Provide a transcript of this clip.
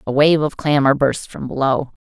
A wave of clamor burst from below.